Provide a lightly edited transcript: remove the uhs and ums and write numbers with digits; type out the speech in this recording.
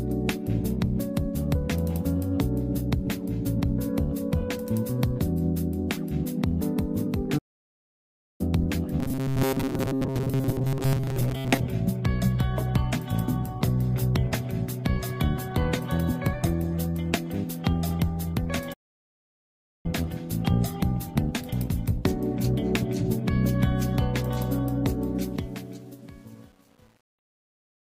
(no speech)